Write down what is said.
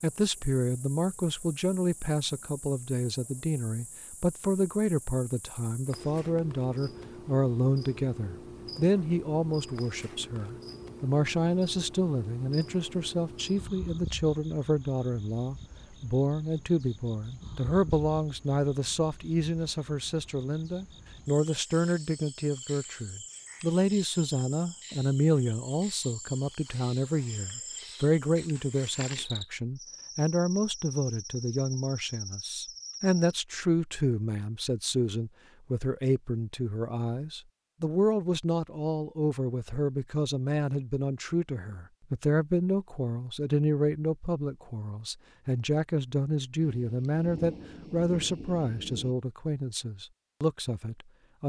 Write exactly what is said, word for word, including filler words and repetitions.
At this period, the Marquis will generally pass a couple of days at the deanery, but for the greater part of the time the father and daughter are alone together. Then he almost worships her. The Marchioness is still living, and interests herself chiefly in the children of her daughter-in-law, born and to be born. To her belongs neither the soft easiness of her sister Linda, nor the sterner dignity of Gertrude. The ladies Susanna and Amelia also come up to town every year, very greatly to their satisfaction, and are most devoted to the young Marchioness. "And that's true too, ma'am," said Susan, with her apron to her eyes. "The world was not all over with her because a man had been untrue to her. But there have been no quarrels, at any rate no public quarrels, and Jack has done his duty in a manner that rather surprised his old acquaintances. Looks of it,